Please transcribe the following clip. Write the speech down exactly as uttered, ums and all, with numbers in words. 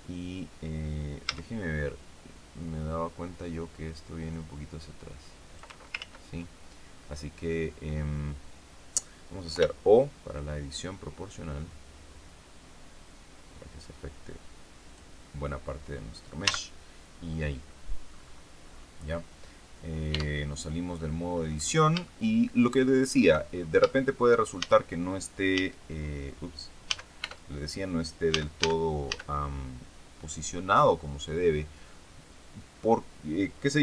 Y eh, déjenme ver, me daba cuenta yo que esto viene un poquito hacia atrás, ¿sí? Así que eh, vamos a hacer O para la edición proporcional, para que se afecte buena parte de nuestro mesh. Y ahí ya eh, nos salimos del modo de edición. Y lo que les decía, eh, de repente puede resultar que no esté eh, ups, les decía no esté del todo um, posicionado como se debe, por eh, qué sé